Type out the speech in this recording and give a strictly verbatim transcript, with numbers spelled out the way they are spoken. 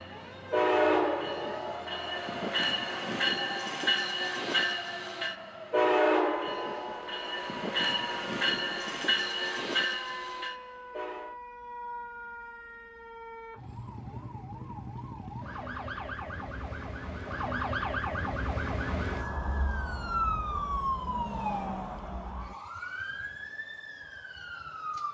(no speech)